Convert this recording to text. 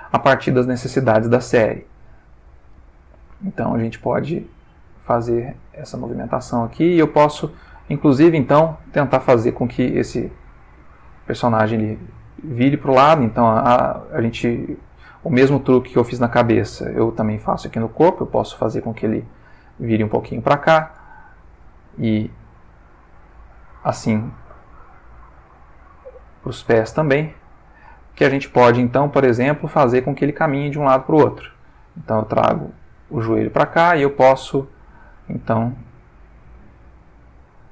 a partir das necessidades da série. Então a gente pode fazer essa movimentação aqui e eu posso, inclusive, então, tentar fazer com que esse personagem ele vire para o lado. Então o mesmo truque que eu fiz na cabeça, eu também faço aqui no corpo. Eu posso fazer com que ele vire um pouquinho para cá e assim os pés também, que a gente pode então, por exemplo, fazer com que ele caminhe de um lado para o outro. Então eu trago o joelho para cá e eu posso então